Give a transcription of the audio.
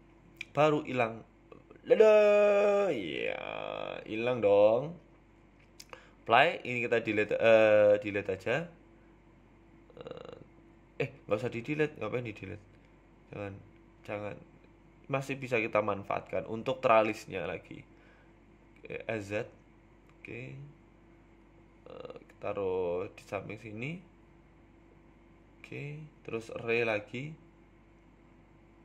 baru hilang. Dadah, ya hilang dong. Apply, ini kita delete aja. Nggak usah di delete, ngapain di delete? Jangan. Masih bisa kita manfaatkan untuk tralisnya lagi. AZ, oke. Taruh di samping sini. Oke, terus array lagi.